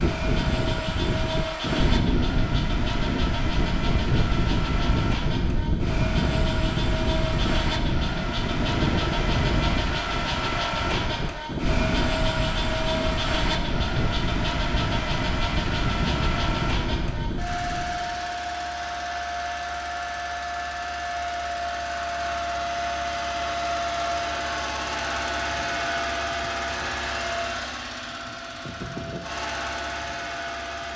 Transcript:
(no speech)